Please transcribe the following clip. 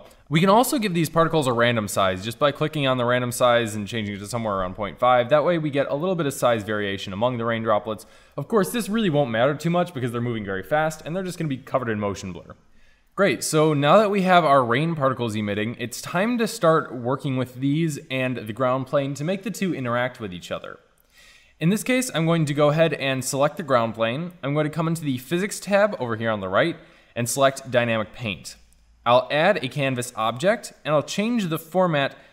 We can also give these particles a random size just by clicking on the random size and changing it to somewhere around 0.5. That way we get a little bit of size variation among the rain droplets. Of course, this really won't matter too much because they're moving very fast and they're just going to be covered in motion blur. Great, so now that we have our rain particles emitting, it's time to start working with these and the ground plane to make the two interact with each other. In this case, I'm going to go ahead and select the ground plane. I'm going to come into the Physics tab over here on the right and select Dynamic Paint. I'll add a canvas object and I'll change the format